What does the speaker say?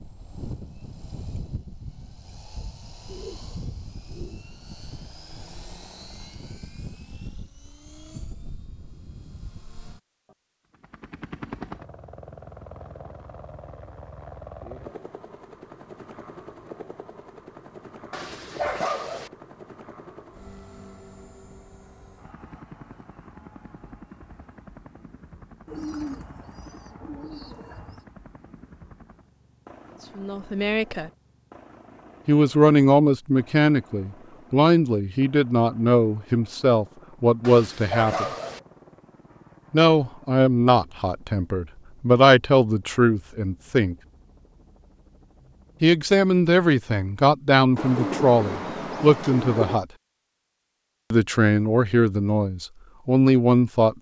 From North America. He was running almost mechanically. Blindly, he did not know himself what was to happen. No, I am not hot-tempered, but I tell the truth and think. He examined everything, got down from the trolley, looked into the hut. The train or hear the noise. Only one thought